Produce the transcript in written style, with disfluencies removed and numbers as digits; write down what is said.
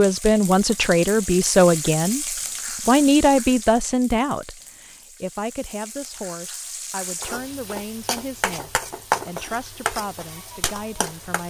has been once a traitor be so again? Why need I be thus in doubt? If I could have this horse, I would turn the reins on his neck and trust to Providence to guide him for my